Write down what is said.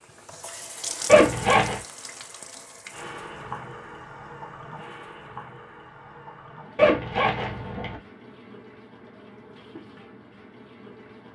(no speech)